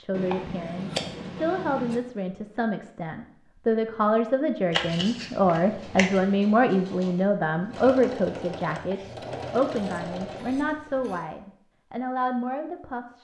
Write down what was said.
shouldered appearance, still held in this reign to some extent, though the collars of the jerkins, or, as one may more easily know them, overcoats or jackets, open garments, were not so wide, and allowed more of the puffs